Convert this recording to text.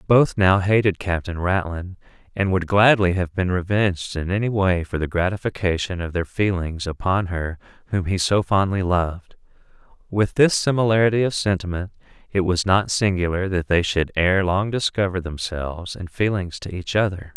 Both now hated Captain Rattlin, and would gladly have been revenged in any way for the gratification of their feelings upon her whom he so fondly loved. With this similarity of sentiment, it was not singular that they should ere long discover themselves and feelings to each other.